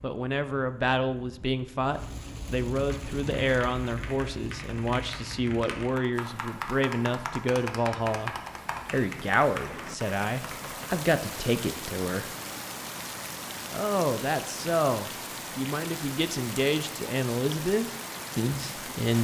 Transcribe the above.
But whenever a battle was being fought, they rode through the air on their horses and watched to see what warriors were brave enough to go to Valhalla. Harry Goward, said I. I've got to take it to her. Oh, that's so. You mind if he gets engaged to Anne Elizabeth? And